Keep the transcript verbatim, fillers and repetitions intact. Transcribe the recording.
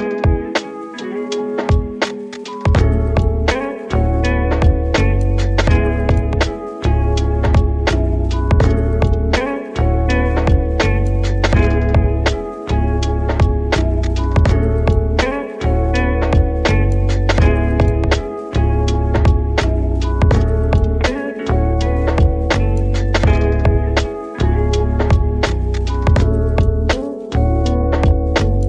(no speech)